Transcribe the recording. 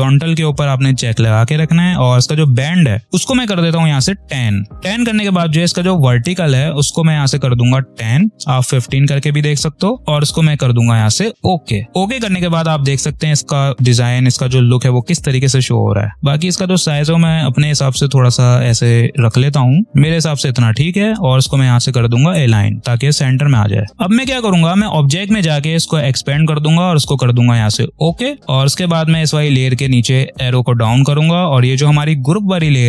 Frontal के ऊपर आपने चेक लगा के रखना है और इसका जो बैंड है उसको मैं कर देता हूँ यहाँ से 10 करने के बाद जो है इसका जो वर्टिकल है उसको मैं यहाँ से कर दूंगा 10, आप 15 करके भी देख सकते हो और इसको मैं कर दूंगा यहाँ से ओके करने के बाद आप देख सकते हैं इसका डिजाइन, इसका जो लुक है वो किस तरीके से शो हो रहा है। बाकी इसका जो साइज है मैं अपने हिसाब से थोड़ा सा ऐसे रख लेता हूँ, मेरे हिसाब से इतना ठीक है और इसको मैं यहाँ से कर दूंगा अलाइन ताकि सेंटर में आ जाए। अब मैं क्या करूंगा, मैं ऑब्जेक्ट में जाके इसको एक्सपेंड कर दूंगा और इसको कर दूंगा यहाँ से ओके और उसके बाद मैं इस वाली लेयर के नीचे एरो को डाउन करूंगा और ये जो हमारी ग्रुप वाली लेयर